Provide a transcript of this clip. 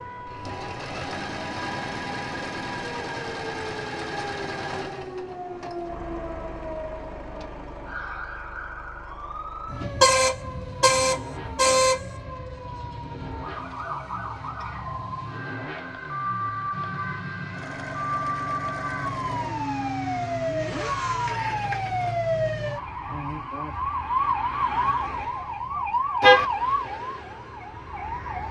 (no speech)